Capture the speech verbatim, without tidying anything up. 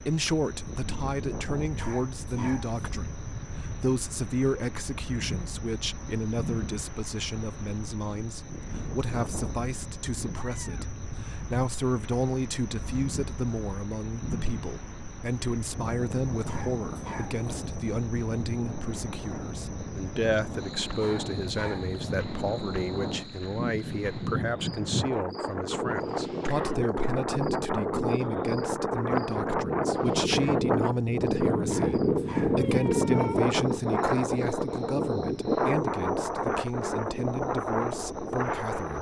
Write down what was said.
In short, the tide turning towards the new doctrine. Those severe executions which, in another disposition of men's minds, would have sufficed to suppress it, now served only to diffuse it the more among the people, and to inspire them with horror against the unrelenting persecutors. And death had exposed to his enemies that poverty which in life he had perhaps concealed from his friends. Taught their penitent to declaim against the new doctrines, which she denominated heresy, against innovations in ecclesiastical government, and against the king's intended divorce from Catherine.